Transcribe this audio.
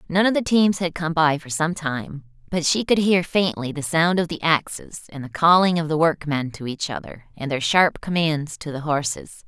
None of the teams had come by for some time, but she could hear faintly the sound of the axes and the calling of the workmen to each other and their sharp commands to the horses.